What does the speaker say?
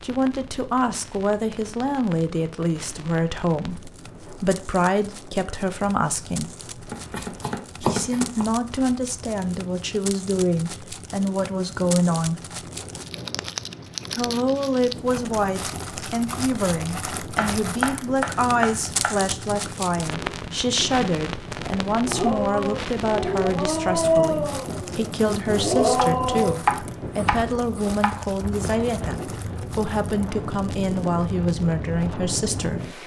She wanted to ask whether his landlady at least were at home, but pride kept her from asking. He seemed not to understand what she was doing and what was going on. Her lower lip was white and quivering, and her big black eyes flashed like fire. She shuddered and once more looked about her distrustfully. He killed her sister too, a peddler woman called Lizaveta, who happened to come in while he was murdering her sister.